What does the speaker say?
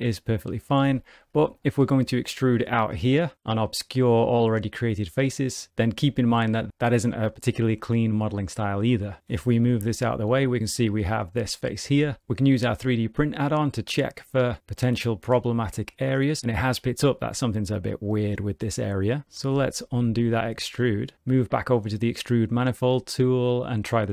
is perfectly fine. But if we're going to extrude out here and obscure already created faces, then keep in mind that that isn't a particularly clean modeling style either. If we move this out of the way, we can see we have this face here. We can use our 3D print add-on to check for potential problematic areas, and it has picked up that something's a bit weird with this area. So let's undo that extrude, move back over to the extrude manifold tool and try the